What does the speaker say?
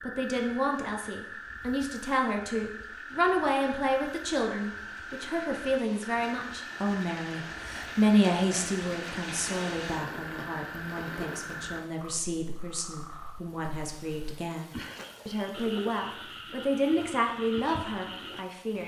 But they didn't want Elsie, and used to tell her to run away and play with the children, which hurt her feelings very much. Oh, Mary, many a hasty word comes sorely back on the heart when one thinks one shall never see the person whom one has grieved again. Her pretty well, but they didn't exactly love her, I fear.